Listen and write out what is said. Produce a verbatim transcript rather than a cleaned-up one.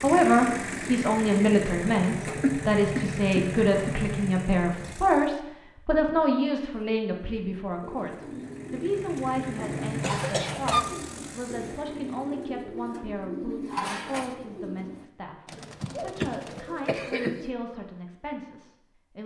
However, he's only a military man, that is to say, good at clicking a pair of spurs, but of no use for laying a plea before a court. The reason why he had entered that part was that Pushkin only kept one pair of boots for all of his domestic staff, such a kind would entail certain expenses.